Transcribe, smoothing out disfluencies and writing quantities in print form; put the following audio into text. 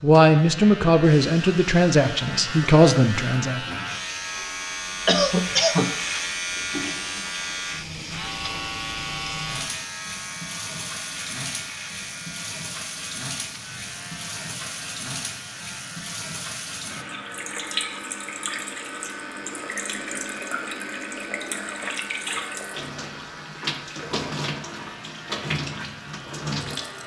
Why Mr. Macabre has entered the transactions. He calls them transactions.